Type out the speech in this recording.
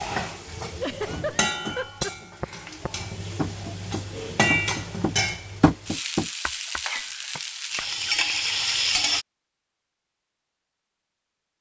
(no speech)